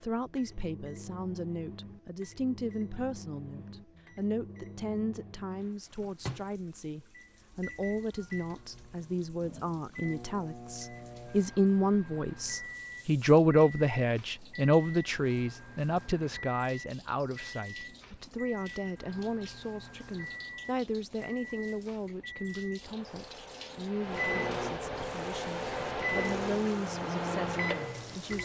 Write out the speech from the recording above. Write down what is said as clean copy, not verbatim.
Throughout these papers sounds a note, a distinctive and personal note, a note that tends at times towards stridency, and all that is not, as these words are in italics, is in one voice. He drove it over the hedge, and over the trees, and up to the skies, and out of sight. But 3 are dead, and 1 is sore stricken. Neither is there anything in the world which can bring me comfort. I knew you helpless in such condition, but her loneliness was excessive, and she was